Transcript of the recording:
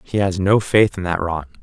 He has no faith in that rot.